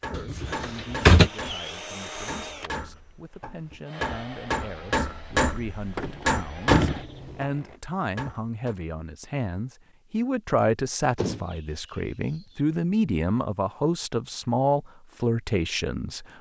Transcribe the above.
First, the Easy retired from the police force with a pension and an heiress with £300, and time hung heavy on his hands. He would try to satisfy this craving through the medium of a host of small flirtations